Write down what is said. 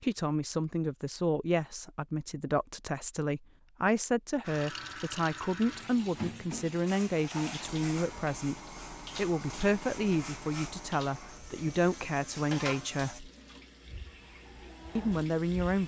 She told me something of the sort, yes, admitted the doctor testily. I said to her that I couldn't and wouldn't consider an engagement between you at present. It will be perfectly easy for you to tell her that you don't care to engage her, even when they're in your own